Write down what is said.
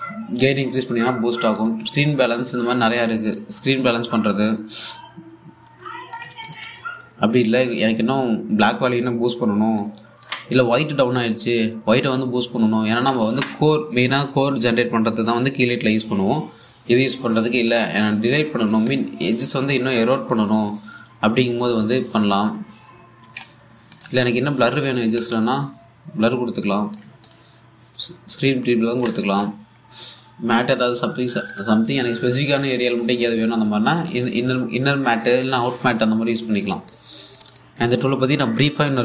Guide increase பண்ணிங்கன்னா boost ஆகும். Screen balance இந்த மாதிரி நிறையா இருக்குது. ஸ்க்ரீன் பேலன்ஸ் பண்ணுறது அப்படி இல்லை, எனக்கு இன்னும் பிளாக் வேல்யூ இன்னும் பூஸ்ட் பண்ணணும், இல்லை ஒயிட் டவுன் ஆகிடுச்சு, ஒயிட்டை வந்து பூஸ்ட் பண்ணணும். ஏன்னா நம்ம வந்து மெயினாக கோர் ஜென்ரேட் பண்ணுறது தான் வந்து கீழேட்டில் யூஸ் பண்ணுவோம். இது யூஸ் பண்ணுறதுக்கு இல்லை, எனக்கு டிலைட் பண்ணணும், எட்ஜஸ் வந்து இன்னும் எரோட் பண்ணணும் அப்படிங்கும்போது வந்து பண்ணலாம். இல்லை எனக்கு இன்னும் ப்ளர் வேணும் எட்ஜஸ்லன்னா ப்ளர் கொடுத்துக்கலாம், ஸ்க்ரீன் ட்ரீப்லாம் கொடுத்துக்கலாம். மேட் ஏதாவது சம்திங் எனக்கு ஸ்பெசிஃபிக்கான ஏரியாவில் மட்டும் எங்கேயாவது வேணும் அந்த மாதிரினா இன்னர் மேட்டு இல்லைனா அவுட் மேட் அந்த மாதிரி யூஸ் பண்ணிக்கலாம். அந்த டூலை பற்றி நான் ப்ரீஃபாக